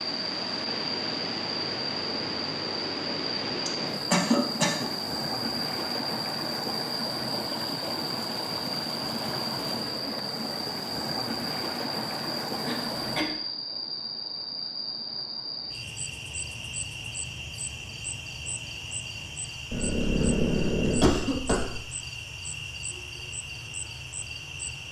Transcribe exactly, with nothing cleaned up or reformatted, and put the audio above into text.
(no speech)